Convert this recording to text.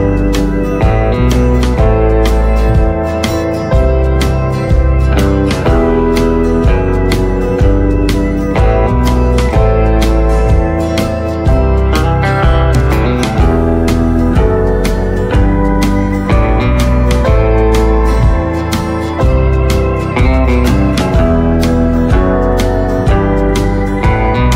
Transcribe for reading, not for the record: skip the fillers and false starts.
(no speech)